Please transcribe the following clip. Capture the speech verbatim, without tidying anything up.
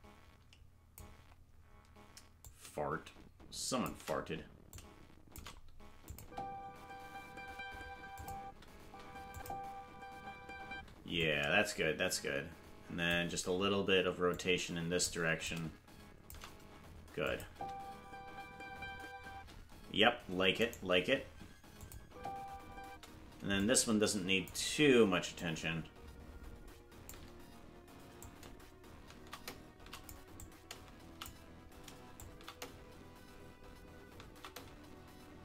Fart. Someone farted. Yeah, that's good, that's good. And then just a little bit of rotation in this direction. Good. Yep, like it, like it. And then this one doesn't need too much attention.